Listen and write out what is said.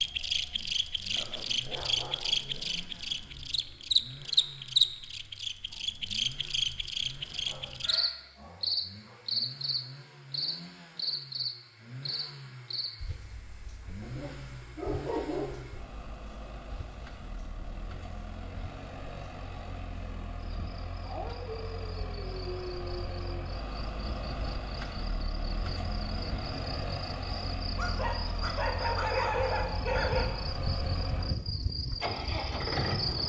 (no speech)